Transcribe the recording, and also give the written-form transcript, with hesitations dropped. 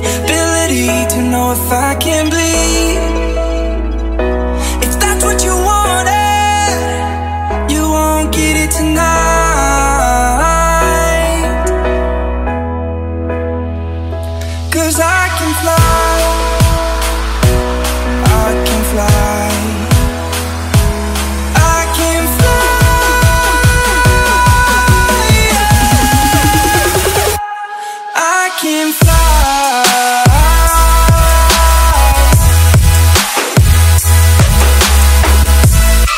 ability to know if I can bleed. If that's what you wanted, you won't get it tonight. 'Cause I can fly, I can fly, I can fly, yeah. I can fly.